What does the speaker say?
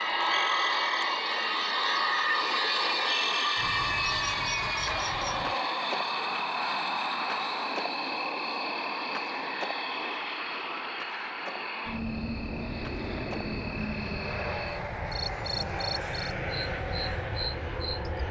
(no speech)